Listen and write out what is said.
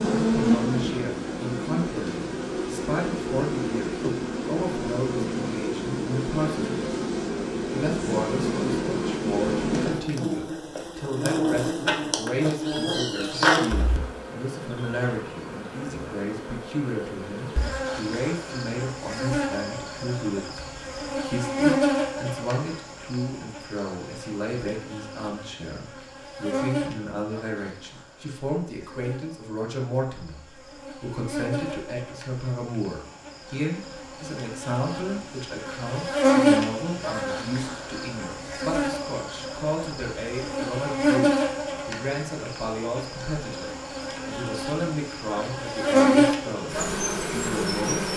Tunisia in conflict, despite the 40 years, overflow was engaged in the process. Left borders for the Scottish War to continue, till then rested the greatest people with a familiarity and easy grace peculiar to him, he raised the native on his hand to the woods, kissed it, and swung it to and fro as he lay back in his armchair, looking in another direction. She formed the acquaintance of Roger Mortimer, who consented to act as her paramour. Here is an example which I count as a novel introduced to England. But the Scotch called to their aid Ronald Bruce, the grandson of Balliol's competitor, and he was solemnly crowned at the end of the throne.